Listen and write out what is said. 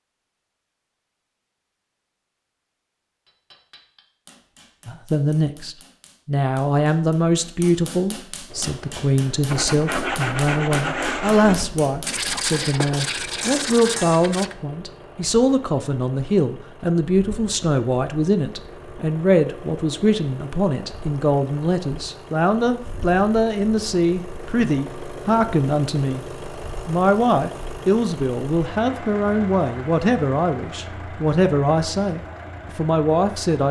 than the next. "Now I am the most beautiful," said the queen to herself, and ran away. "Alas, wife," said the man, "what wilt thou not want?" He saw the coffin on the hill, and the beautiful Snow White within it, and read what was written upon it in golden letters. "Flounder, flounder in the sea, prithee, hearken unto me. My wife, Ilsebil, will have her own way, whatever I wish, whatever I say. For my wife said I